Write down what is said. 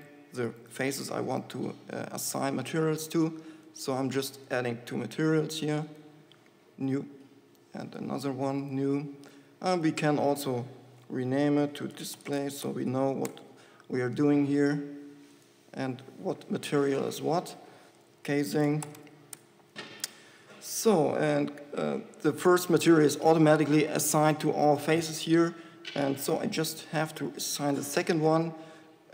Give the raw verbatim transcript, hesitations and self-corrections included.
the faces I want to uh, assign materials to. So I'm just adding two materials here, new, and another one, new. And we can also rename it to display so we know what we are doing here and what material is what, casing. So, and uh, the first material is automatically assigned to all faces here, and so I just have to assign the second one.